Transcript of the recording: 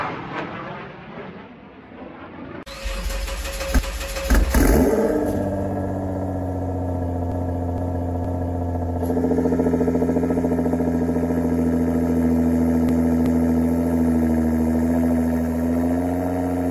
(no speech)